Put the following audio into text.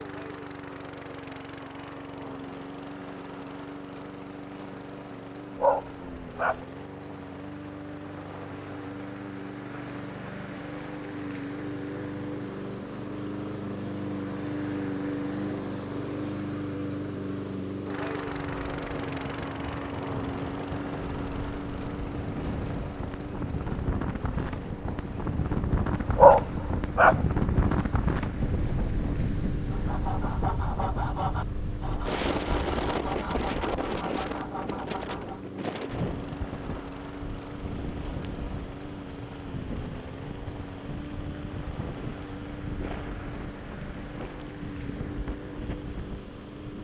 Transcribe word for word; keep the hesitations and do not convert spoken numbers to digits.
(no speech)